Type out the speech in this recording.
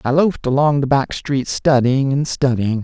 I loafed along the back streets studying and studying.